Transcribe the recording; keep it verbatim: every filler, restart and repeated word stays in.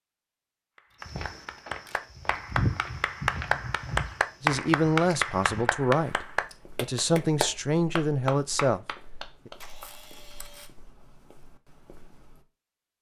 It is even less possible to write. It is something stranger than hell itself.